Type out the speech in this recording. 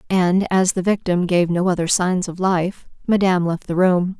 and as the victim gave no other signs of life, Madame left the room.